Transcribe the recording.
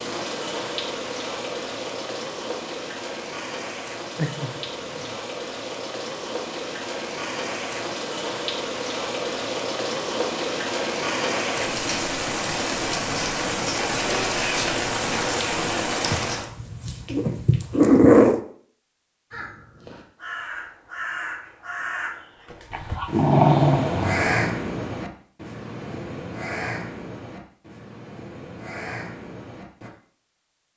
(no speech)